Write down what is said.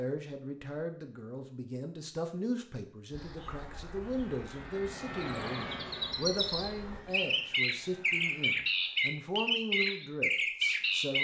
Bears had retired, the girls began to stuff newspapers into the cracks of the windows of their sitting room, where the fine ash was sifting in and forming little drifts